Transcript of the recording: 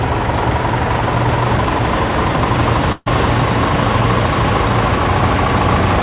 (no speech)